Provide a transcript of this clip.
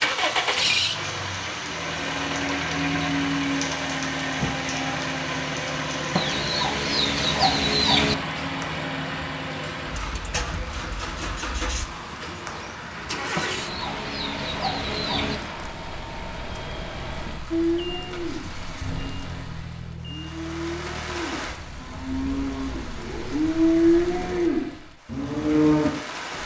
(no speech)